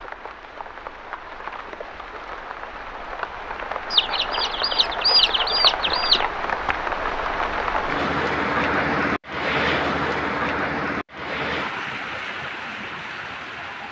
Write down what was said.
(no speech)